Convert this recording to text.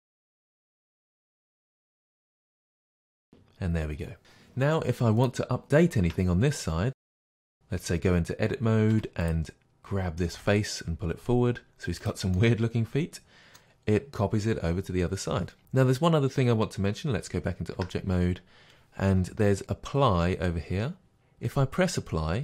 And there we go. Now if I want to update anything on this side, let's say go into edit mode and grab this face and pull it forward, so he's got some weird looking feet, it copies it over to the other side. Now there's one other thing I want to mention. Let's go back into object mode, and there's apply over here. If I press apply,